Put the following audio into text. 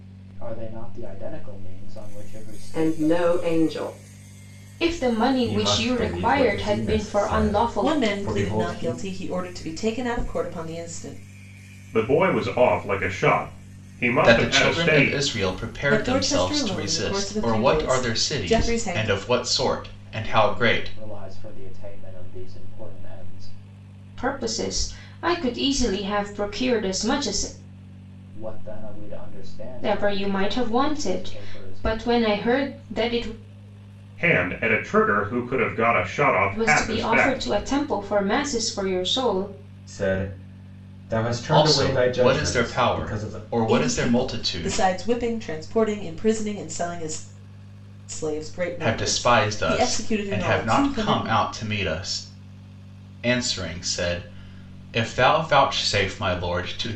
Are they not the identical means on which every state... And no angel. If the money which you required had been for unlawful... One man pleaded not guilty. He ordered to be taken out of court upon the instant. The boy was off like a shot. He must that the children of Israel prepared themselves to resist, or what are their cities, and of what sort, and how great? Relies for the attainment of these important ends. Purposes. I could easily have procured as much as... What then are we to understand? Ever you might have wanted, but when I heard that it... Hand at a trigger who could have got a shot off was to be offered to a temple for masses for your soul. Said, thou hast turned away thy judgment. What is their power, or what is their multitude? Besides whipping, transporting, imprisoning, and selling as slaves, great numbers have despised us, and have not come out to meet us. Answering said, if thou vouchsafe, my lord, to